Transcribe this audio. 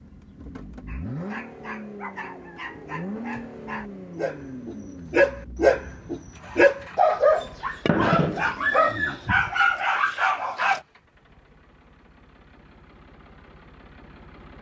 (no speech)